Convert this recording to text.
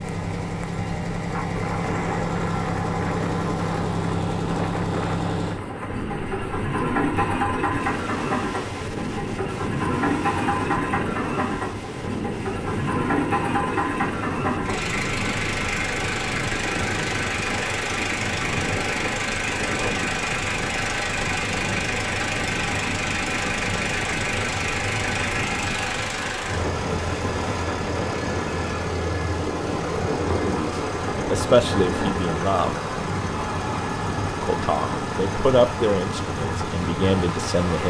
Especially if you be in love. Kotar. They put up their instruments and began to descend the hill.